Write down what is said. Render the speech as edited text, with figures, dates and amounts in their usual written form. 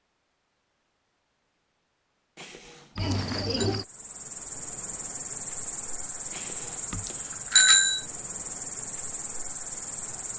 (no speech)